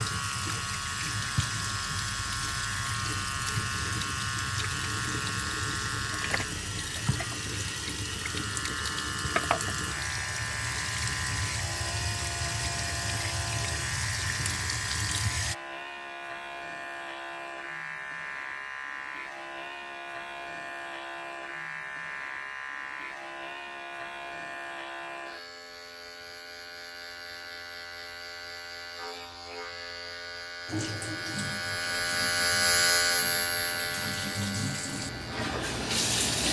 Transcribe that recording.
(no speech)